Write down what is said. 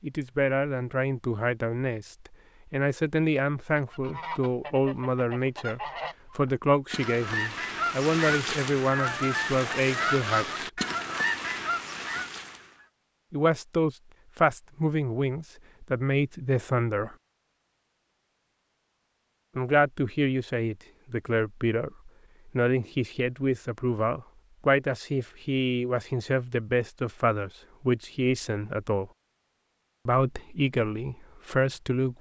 it is better than trying to hide our nest, and I certainly am thankful to old Mother Nature for the cloak she gave me. I wonder if every one of these 12 eggs will hatch. It was those fast-moving wings that made the thunder. I'm glad to hear you say it, declared Peter, nodding his head with approval, quite as if he was himself the best of fathers, which he isn't at all. Bowed eagerly, first to look